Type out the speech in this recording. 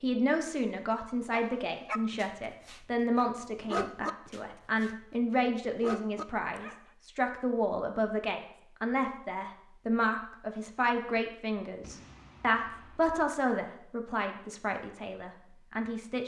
He had no sooner got inside the gate and shut it than the monster came up to it, and, enraged at losing his prize, struck the wall above the gate, and left there the mark of his 5 great fingers. "That, but also that," replied the sprightly tailor, and he stitched